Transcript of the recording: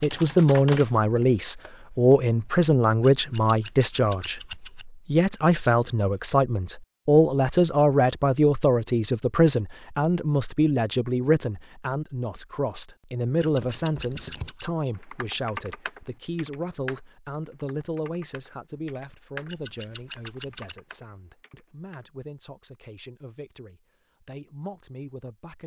It was the morning of my release, or in prison language, my discharge. Yet I felt no excitement. All letters are read by the authorities of the prison and must be legibly written and not crossed. In the middle of a sentence, time was shouted, the keys rattled, and the little oasis had to be left for another journey over the desert sand. Mad with intoxication of victory, they mocked me with a bacchanal